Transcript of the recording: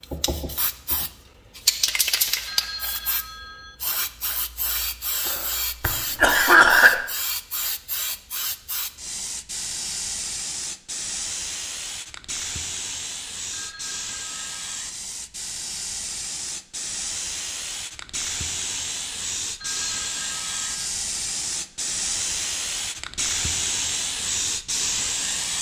(no speech)